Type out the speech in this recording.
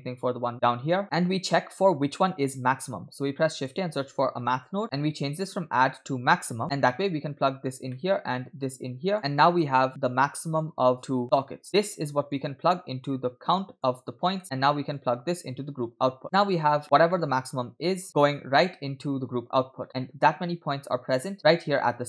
for the one down here, and we check for which one is maximum. So we press Shift A and search for a math node, and we change this from add to maximum, and that way we can plug this in here and this in here, and now we have the maximum of 2 sockets. This is what we can plug into the count of the points, and now we can plug this into the group output. Now we have whatever the maximum is going right into the group output, and that many points are present right here at the